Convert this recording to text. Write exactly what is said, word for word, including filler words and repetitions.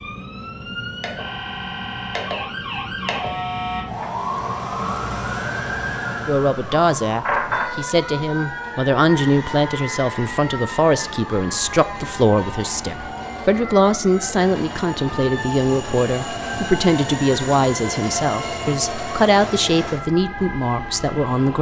To Robadaza, he said to him, Mother Anjanou planted herself in front of the forest keeper and struck the floor with her stick. Frederick Lawson silently contemplated the young reporter, who pretended to be as wise as himself, cut out the shape of the neat boot marks that were on the ground.